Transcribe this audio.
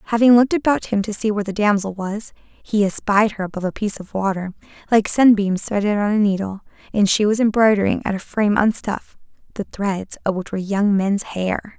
Having looked about him to see where the damsel was, he espied her above a piece of water, like sunbeams threaded on a needle, and she was embroidering at a frame unstuffed, the threads of which were young men's hair.